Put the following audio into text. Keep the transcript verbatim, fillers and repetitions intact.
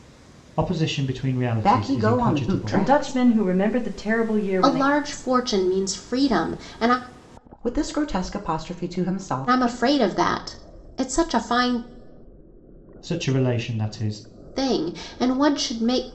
Opposition between realities Back you is go on the boot train. A Dutchman who remembered the terrible year A large they... fortune means freedom, and I... With this grotesque apostrophe to himself. I'm afraid of that. It's such a fine... Such a relation, that is. Thing, and one should make...